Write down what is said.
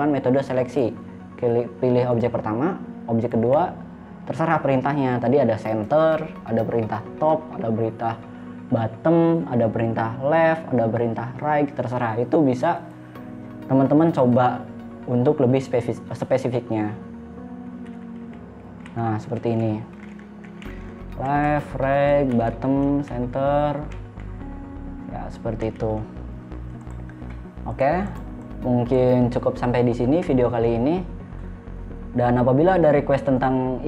Metode seleksi, pilih objek pertama, objek kedua, terserah perintahnya. Tadi ada center, ada perintah top, ada perintah bottom, ada perintah left, ada perintah right, terserah. Itu bisa teman-teman coba untuk lebih spesifiknya. Nah, seperti ini. Left, right, bottom, center. Ya, seperti itu. Oke. Mungkin cukup sampai di sini video kali ini. Dan apabila ada request tentang